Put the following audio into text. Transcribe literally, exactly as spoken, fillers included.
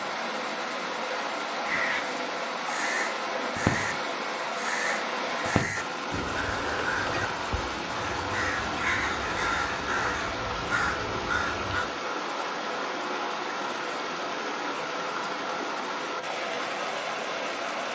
(no speech)